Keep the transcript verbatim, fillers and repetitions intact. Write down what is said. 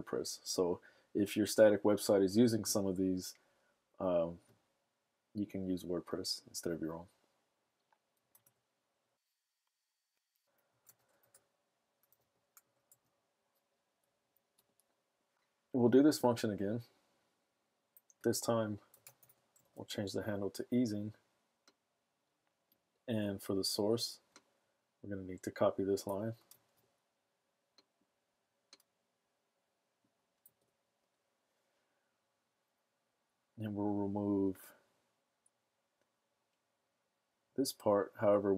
WordPress. So if your static website is using some of these, um, you can use WordPress instead of your own. We'll do this function again. This time we'll change the handle to easing, and for the source we're going to need to copy this line. And we'll remove this part. However,